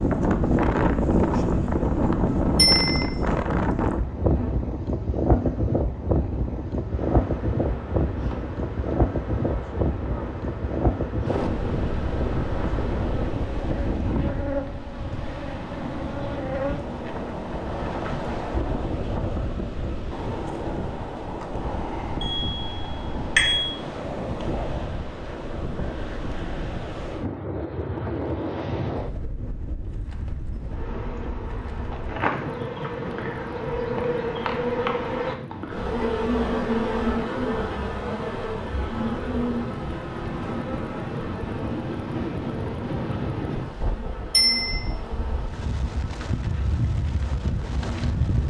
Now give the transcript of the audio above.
(no speech)